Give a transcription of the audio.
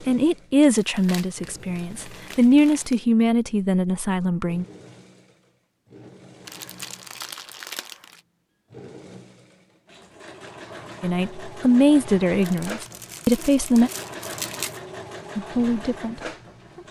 And it is a tremendous experience, the nearness to humanity that an asylum brings. Night, amazed at her ignorance, to face them wholly different.